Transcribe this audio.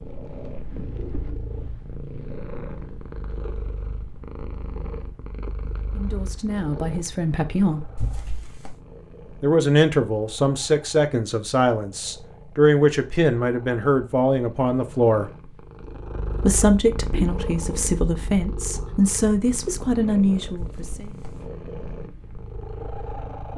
Endorsed now by his friend Papillon. There was an interval, some 6 seconds of silence, during which a pin might have been heard falling upon the floor. Was subject to penalties of civil offence, and so this was quite an unusual proceeding.